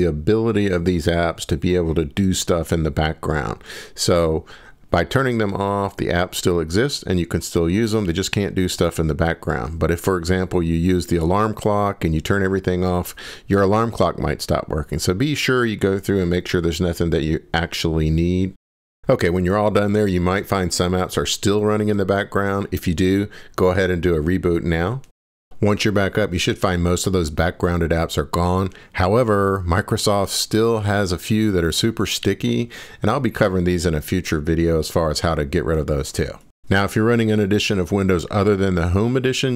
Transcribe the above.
the ability of these apps to be able to do stuff in the background. So by turning them off, the app still exists and you can still use them. They just can't do stuff in the background. But if, for example, you use the alarm clock and you turn everything off, your alarm clock might stop working. So be sure you go through and make sure there's nothing that you actually need. Okay, when you're all done there, you might find some apps are still running in the background. If you do, go ahead and do a reboot now. Once you're back up, you should find most of those backgrounded apps are gone. However, Microsoft still has a few that are super sticky, and I'll be covering these in a future video as far as how to get rid of those too. Now, if you're running an edition of Windows other than the Home Edition,